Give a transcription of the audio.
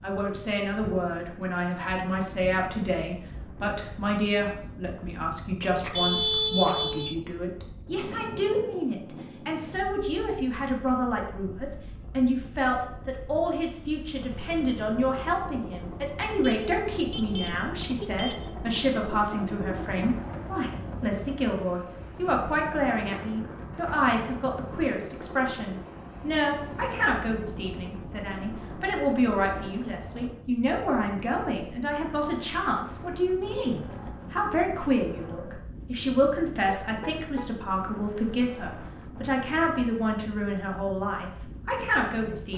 I won't say another word when I have had my say out today, but, my dear, let me ask you just once, why did you do it? Yes, I do mean it. And so would you if you had a brother like Rupert, and you felt that all his future depended on your helping him. At any rate, don't keep me now, she said, a shiver passing through her frame. Why, Leslie Gilroy, you are quite glaring at me. Your eyes have got the queerest expression. No, I cannot go this evening, said Annie, but it will be all right for you, Leslie. You know where I'm going, and I have got a chance. What do you mean? How very queer you look. If she will confess, I think Mr. Parker will forgive her, but I cannot be the one to ruin her whole life. I cannot go this evening.